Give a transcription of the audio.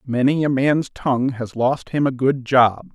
Many a man's tongue has lost him a good job.